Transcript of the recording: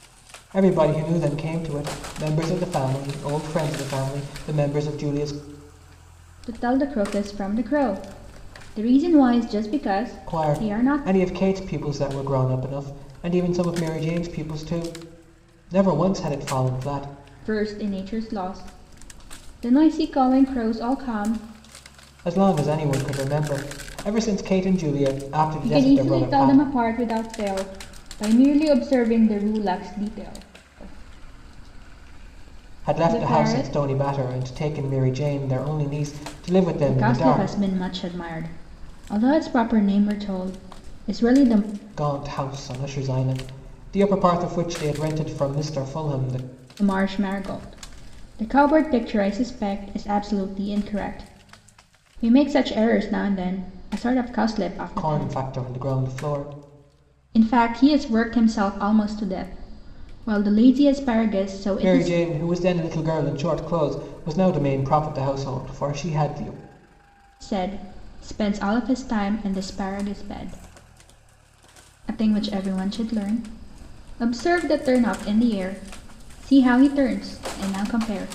Everybody who knew them came to it, members of the family, old friends of the family, the members of Julia's... To tell the crocus from the crow. The reason why is just because they are not any of Kate's pupils that were grown up enough, and even some of Mary Jane's pupils too. Never once had it fallen flat. Versed in nature's laws. The noisy cawing crows all calm. As long as anyone could remember. Ever since Kate and Julia, after the death of their brother Pat. You can easily tell them apart without fail, by merely observing the relaxed detail. Had left the house at Stony Batter and taken Mary Jane, their only niece, to live with them in the dark. The castle has been much admired. Although its proper name, we're told, is really the Gaunt House on Usher's Island, the upper part of which they had rented from Mr. Fulham, the Marsh Marigold. The cowboy picture, I suspect, is absolutely incorrect. We make such errors now and then, a sort of cowslip off the corn factor on the ground floor. In fact, he has worked himself almost to death. While the lazy asparagus, so Mary Jane, who was then a little girl in short clothes, was now the main prop of the household, for she had spends all of his time in the asparagus bed. A thing which everyone should learn. Observe the turn up in the air. See how he turns, and now compare.